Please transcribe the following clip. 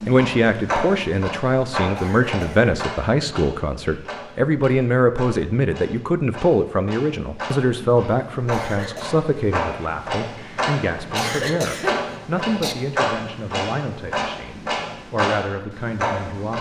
And when she acted Portia in the trial scene of The Merchant of Venice at the high school concert, everybody in Mariposa admitted that you couldn't have pulled it from the original. Visitors fell back from their tasks suffocating with laughter and gasping for air. Nothing but the intervention of the linotype machine, or rather of the kind of men who